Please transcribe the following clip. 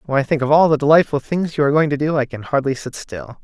When I think of all the delightful things you are going to do, I can hardly sit still.